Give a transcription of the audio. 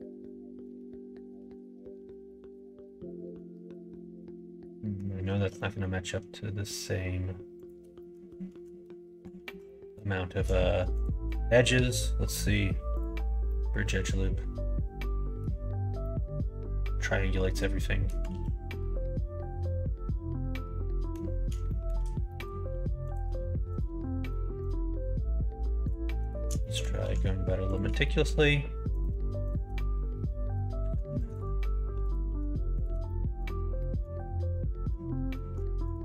I know that's not going to match up to the same amount of edges. Let's see. Bridge edge loop. Triangulates everything. Let's try going about it a little meticulously.